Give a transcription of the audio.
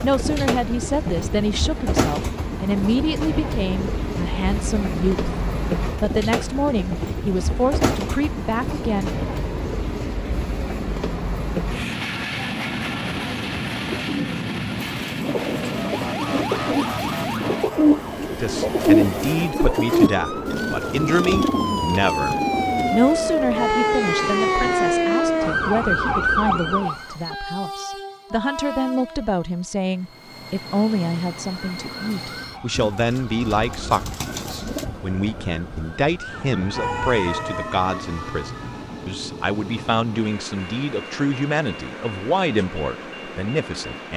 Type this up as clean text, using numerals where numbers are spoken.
No sooner had he said this than he shook himself and immediately became a handsome youth. But the next morning he was forced to creep back again. This can indeed put me to death, but injure me? Never. No sooner had he finished than the princess asked him whether he could find the way to that palace. The hunter then looked about him, saying, "If only I had something to eat." We shall then be like Socrates, when we can indite hymns of praise to the gods in prison. I would be found doing some deed of true humanity, of wide import, beneficent,